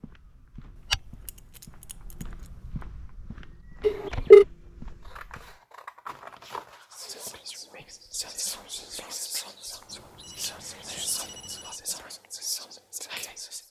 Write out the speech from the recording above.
(no speech)